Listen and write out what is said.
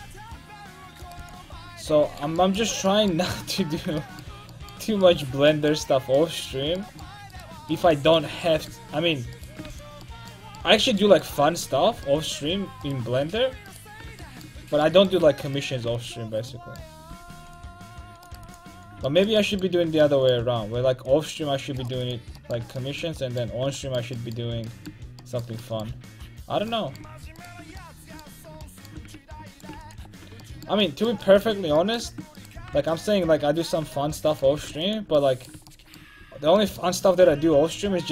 So I'm just trying not to do too much Blender stuff off stream. If I don't have to, I mean, I actually do like fun stuff off stream in Blender, but I don't do like commissions off stream basically. But maybe I should be doing the other way around, where like off stream I should be doing it like commissions, and then on stream I should be doing something fun. I don't know. I mean, to be perfectly honest, like I'm saying, like I do some fun stuff off stream, but like the only fun stuff that I do off stream is just